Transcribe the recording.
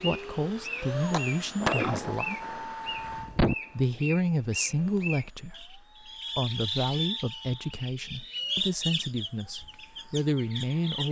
What caused the evolution of his life? The hearing of a single lecture on the value of education, the sensitiveness, whether in man or